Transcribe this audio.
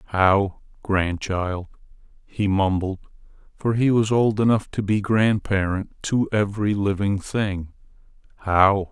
"How, grandchild?" he mumbled, for he was old enough to be grandparent to every living thing. "How?"